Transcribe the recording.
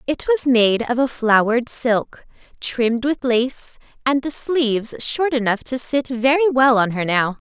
It was made of a flowered silk, trimmed with lace, and the sleeves short enough to sit very well on her now.